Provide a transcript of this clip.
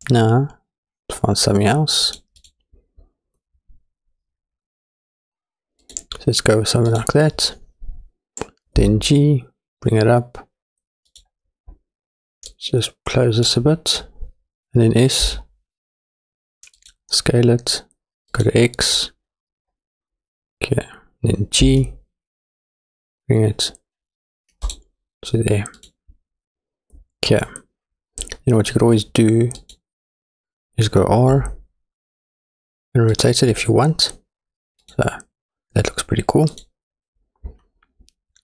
No, find something else. Let's go with something like that. Then G, bring it up. Just close this a bit. And then S, scale it, go to X. Okay, then G, bring it to there. Okay, you know what you could always do is go R and rotate it if you want. So that looks pretty cool.